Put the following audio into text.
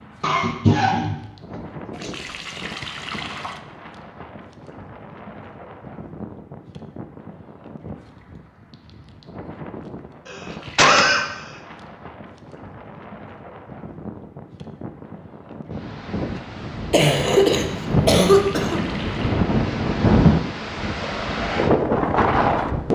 (no speech)